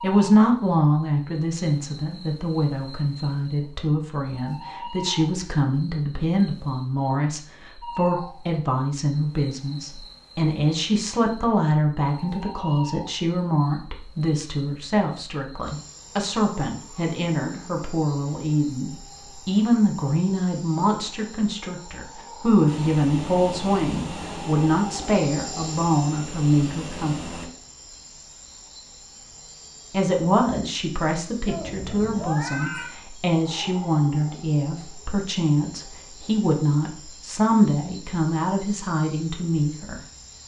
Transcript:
It was not long after this incident that the widow confided to a friend that she was coming to depend upon Morris for advice in her business. And as she slipped the ladder back into the closet, she remarked this to herself strictly. A serpent had entered her poor little Eden. Even the green-eyed monster constrictor, who, if given full swing, would not spare a bone of her meager comfort. As it was, she pressed the picture to her bosom as she wondered if, perchance, he would not some day come out of his hiding to meet her.